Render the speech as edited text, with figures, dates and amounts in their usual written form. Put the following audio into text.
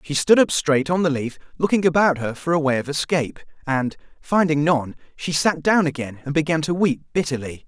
She stood up straight on the leaf, looking about her for a way of escape, and, finding none, she sat down again and began to weep bitterly.